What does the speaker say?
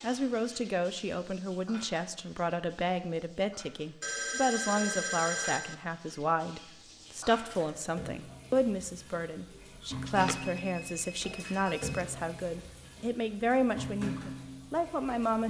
As we rose to go, she opened her wooden chest and brought out a bag made of bed ticking, about as long as a flour sack and half as wide, stuffed full of something. Good, Mrs. Burden. She clasped her hands as if she could not express how good. It make very much when you cook. Like what my mama